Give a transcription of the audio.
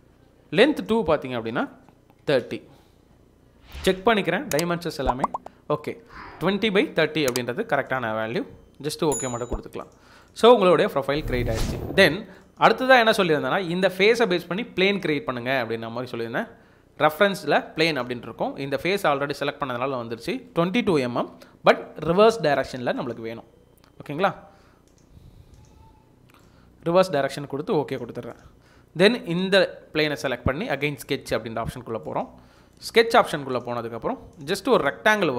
Length 2 பார்த்தீங்க அப்படின்னா 30. Check பண்ணிக்கிறேன் டைமென்ஷன்ஸ் எல்லாமே. ஓகே, 20/30 அப்படின்றது கரெக்டான வேல்யூ. ஜஸ்ட்டு ஓகே மட்டும் கொடுத்துக்கலாம். ஸோ உங்களுடைய ப்ரொஃபைல் க்ரியேட் ஆகிடுச்சு. தென் அடுத்ததாக என்ன சொல்லியிருந்தேன்னா, இந்த ஃபேஸை பேஸ் பண்ணி பிளேன் க்ரியேட் பண்ணுங்கள் அப்படின்ற மாதிரி சொல்லியிருந்தேன். ரெஃபரன்ஸில் பிளேன் அப்படின்ட்டு இருக்கும். இந்த ஃபேஸ் ஆல்ரெடி செலக்ட் பண்ணதுனால வந்துருச்சு 22 mm, பட் ரிவர்ஸ் டைரக்ஷனில் நம்மளுக்கு வேணும். ஓகேங்களா, ரிவர்ஸ் டைரக்ஷன் கொடுத்து ஓகே கொடுத்துட்றேன். தென் இந்த பிளேனை செலக்ட் பண்ணி அகைன் ஸ்கெட்ச் அப்படின்ற ஆப்ஷனுக்குள்ளே போகிறோம். ஸ்கெட்ச் ஆப்ஷனுக்குள்ளே போனதுக்கப்புறம் ஜஸ்ட் ஒரு ரெக்டாங்கிள்